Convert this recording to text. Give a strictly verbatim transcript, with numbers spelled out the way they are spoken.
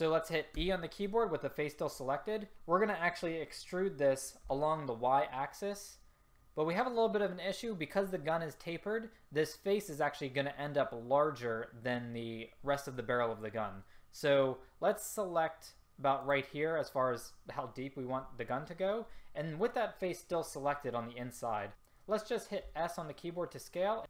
So let's hit E on the keyboard with the face still selected. We're going to actually extrude this along the Y axis, but we have a little bit of an issue because the gun is tapered. This face is actually going to end up larger than the rest of the barrel of the gun. So let's select about right here as far as how deep we want the gun to go. And with that face still selected on the inside, let's just hit S on the keyboard to scale.